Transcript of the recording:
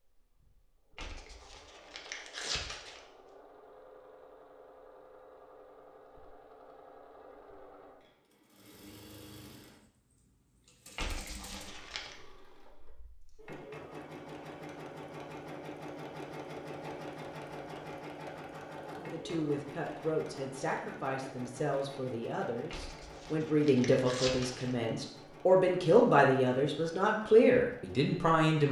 The two with cut throats had sacrificed themselves for the others when breathing difficulties commenced, or been killed by the others was not clear. We didn't pry into